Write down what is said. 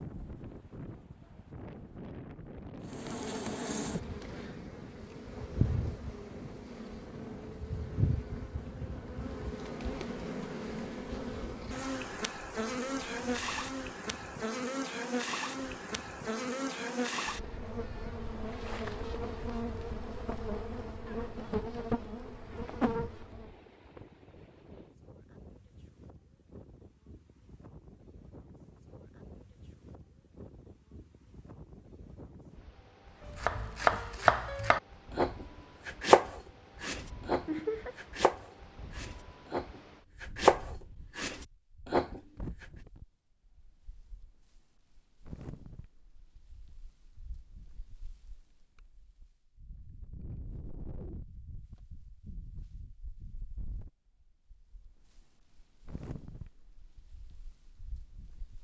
(no speech)